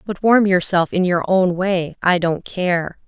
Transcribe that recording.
but warm yourself in your own way. I don't care.